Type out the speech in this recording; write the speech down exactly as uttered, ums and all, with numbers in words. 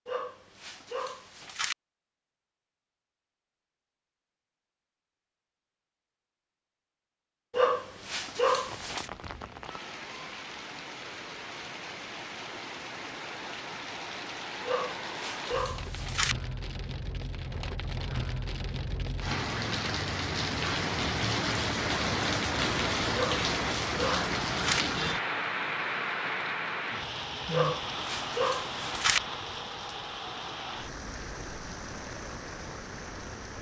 (no speech)